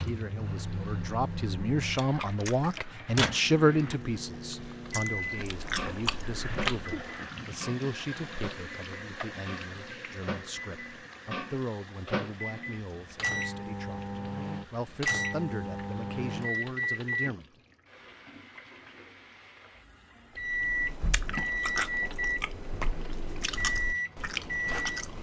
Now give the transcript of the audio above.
Peter Hilda's motor dropped his meerschaum on the walk, and it shivered into pieces. Hondo gazed with mute disapproval at the single sheet of paper covered with the Anglo-German script. Up the road went the little black mules at a steady trot, while Fritz thundered at them occasional words of endearment.